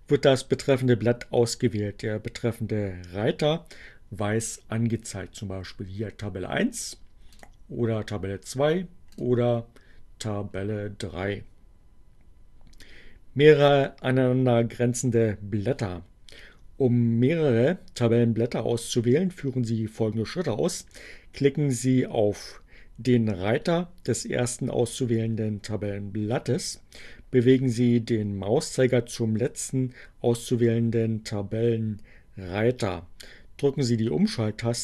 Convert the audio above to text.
wird das betreffende Blatt ausgewählt. Der betreffende Reiter weiß angezeigt, zum Beispiel hier Tabelle 1 oder Tabelle 2 oder Tabelle 3. Mehrere aneinander grenzende Blätter. Um mehrere Tabellenblätter auszuwählen, führen Sie folgende Schritte aus. Klicken Sie auf den Reiter des ersten auszuwählenden Tabellenblattes. Bewegen Sie den Mauszeiger zum letzten auszuwählenden Tabellenreiter. Drücken Sie die Umschalttaste